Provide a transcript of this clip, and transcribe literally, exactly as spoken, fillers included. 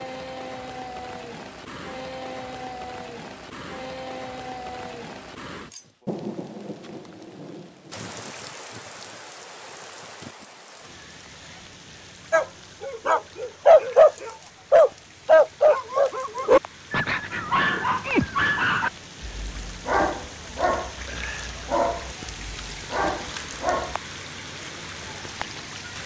(no speech)